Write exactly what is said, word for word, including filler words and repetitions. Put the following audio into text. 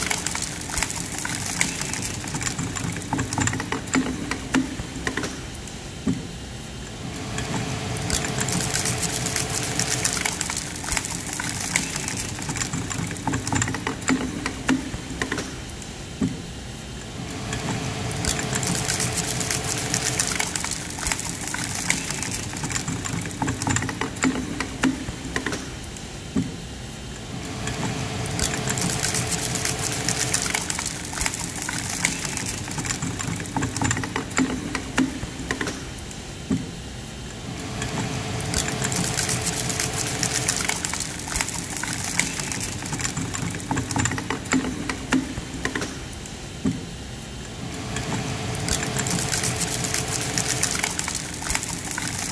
(no speech)